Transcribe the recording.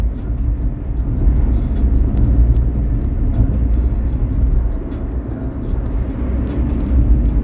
(no speech)